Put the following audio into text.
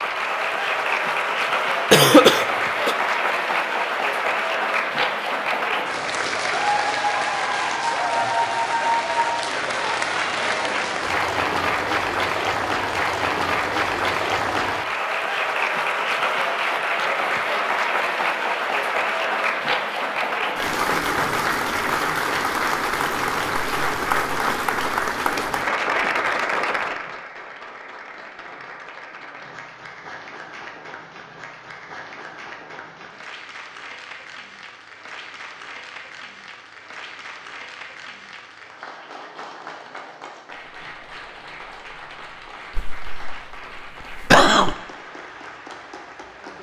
(no speech)